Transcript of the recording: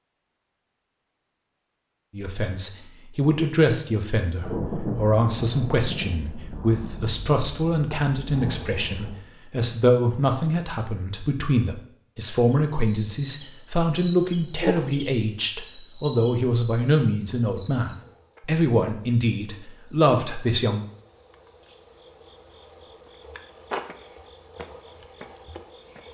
The offence, he would address the offender, or answer some question with as trustful and candid an expression as though nothing had happened between them. His former acquaintances found him looking terribly aged, although he was by no means an old man. Everyone, indeed, loved this young